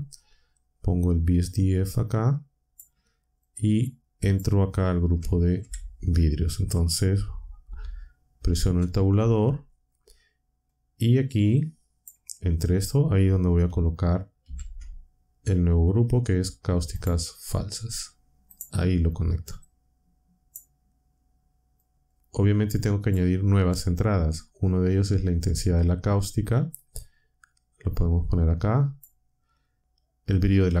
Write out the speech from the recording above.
pongo el BSDF acá y entro acá al grupo de vidrios. Entonces presiono el tabulador y aquí entre esto, ahí donde voy a colocar el nuevo grupo que es cáusticas falsas. Ahí lo conecto. Obviamente tengo que añadir nuevas entradas. Uno de ellos es la intensidad de la cáustica. Lo podemos poner acá. El brillo de la